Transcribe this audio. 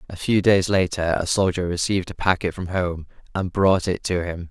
A few days later, a soldier received a packet from home and brought it to him.